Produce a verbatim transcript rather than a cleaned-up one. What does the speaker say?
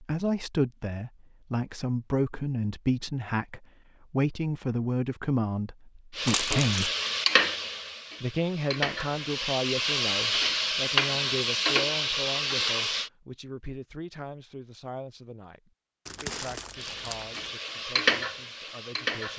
As I stood there, like some broken and beaten hack, waiting for the word of command, it came. The king had not time to reply yes or no. D'Artagnan gave a shrill and prolonged whistle, which he repeated three times through the silence of the night. It practices a cause which the prejudices of education